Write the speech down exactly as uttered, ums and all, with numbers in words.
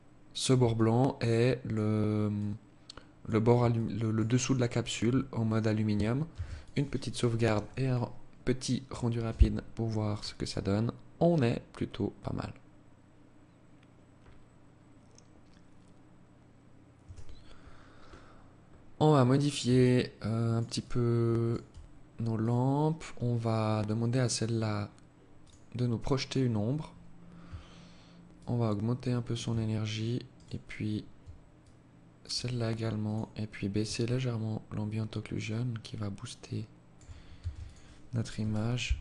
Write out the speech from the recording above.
ce bord blanc est le, le, bord le, le dessous de la capsule en mode aluminium. Une petite sauvegarde et un petit rendu rapide pour voir ce que ça donne. On est plutôt pas mal. On va modifier euh, un petit peu nos lampes. On va demander à celle-là de nous projeter une ombre. On va augmenter un peu son énergie. Et puis celle-là également. Et puis baisser légèrement l'ambient occlusion qui va booster notre image.